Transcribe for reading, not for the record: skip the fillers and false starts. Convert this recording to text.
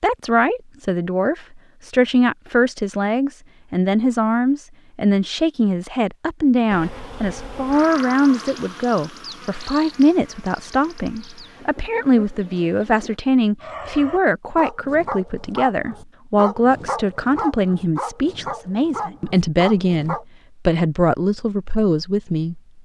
"That's right," said the dwarf, stretching out first his legs, and then his arms, and then shaking his head up and down, and as far around as it would go, for 5 minutes without stopping, apparently with the view of ascertaining if he were quite correctly put together, while Gluck stood contemplating him in speechless amazement. And to bed again, but had brought little repose with me.